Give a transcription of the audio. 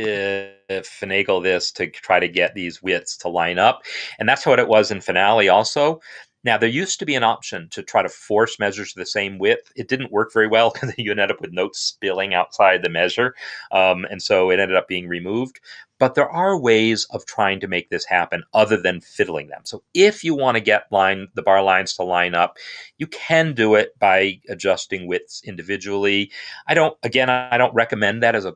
finagle this to try to get these widths to line up. And that's what it was in Finale also. Now, there used to be an option to try to force measures to the same width. It didn't work very well because you ended up with notes spilling outside the measure. And so it ended up being removed. But there are ways of trying to make this happen other than fiddling them. So if you want to get the bar lines to line up, you can do it by adjusting widths individually. I don't recommend that as a